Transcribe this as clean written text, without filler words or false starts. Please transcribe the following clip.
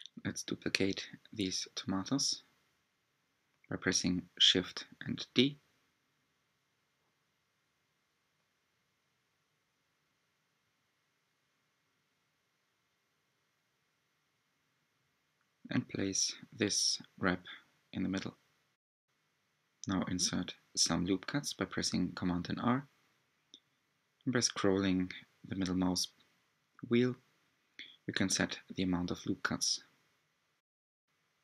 Let's duplicate these tomatoes by pressing Shift and D. And place this wrap in the middle. Now insert some loop cuts by pressing Command and R. And by scrolling the middle mouse wheel, you can set the amount of loop cuts.